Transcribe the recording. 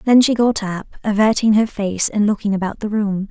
Then she got up, averting her face and looking about the room.